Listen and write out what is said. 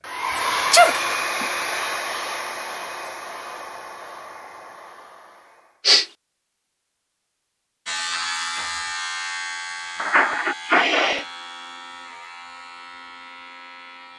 (no speech)